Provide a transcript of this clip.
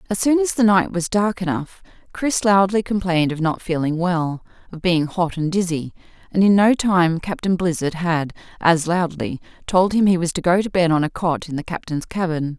As soon as the night was dark enough, Chris loudly complained of not feeling well, of being hot and dizzy, and in no time Captain Blizzard had, as loudly, told him he was to go to bed on a cot in the captain's cabin.